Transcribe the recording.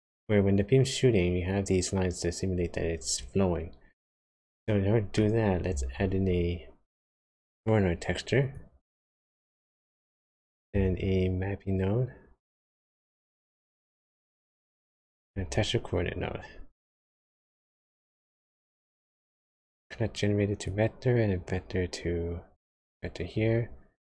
where when the beam's shooting, we have these lines to simulate that it's flowing. So in order to do that, let's add in a Voronoi texture and a mapping node and a texture coordinate node. Connect generator to vector and a vector to vector here.